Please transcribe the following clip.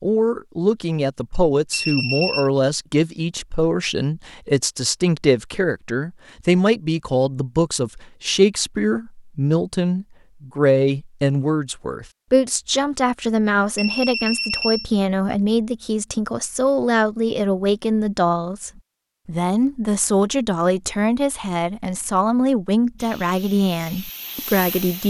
or looking at the poets who more or less give each portion its distinctive character, they might be called the books of Shakespeare, Milton, Gray, and Wordsworth. Boots jumped after the mouse and hit against the toy piano and made the keys tinkle so loudly it awakened the dolls. Then the soldier dolly turned his head and solemnly winked at Raggedy Ann. Raggedy